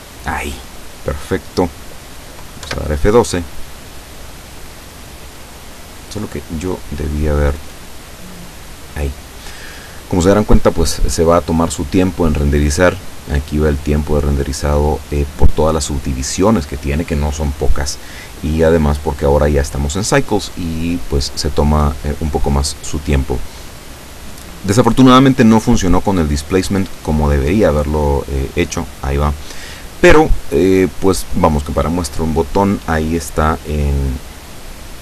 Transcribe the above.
Ahí, perfecto. Vamos a dar F12. Solo que yo debía ver ahí. Como se darán cuenta, pues se va a tomar su tiempo en renderizar. Aquí va el tiempo de renderizado por todas las subdivisiones que tiene, que no son pocas, y además porque ahora ya estamos en cycles y pues se toma un poco más su tiempo. Desafortunadamente no funcionó con el displacement como debería haberlo hecho. Ahí va. Pero pues vamos, que para muestra un botón, ahí está en